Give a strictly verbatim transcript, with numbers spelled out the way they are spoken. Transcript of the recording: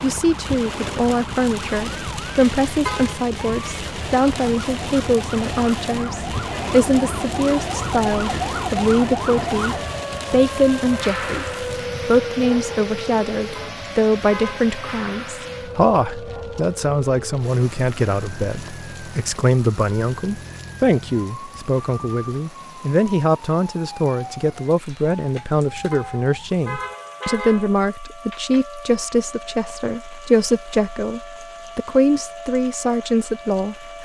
You see too that all our furniture, from presses and sideboards, down to our little tables and our armchairs, is in the severest style of Louis the fourteenth, Bacon and Geoffrey, both names overshadowed, though by different crimes. "Ah, that sounds like someone who can't get out of bed," exclaimed the bunny uncle. "Thank you," spoke Uncle Wiggily, and then he hopped on to the store to get the loaf of bread and the pound of sugar for Nurse Jane. It had been remarked, the Chief Justice of Chester, Joseph Jekyll, the Queen's three sergeants at law,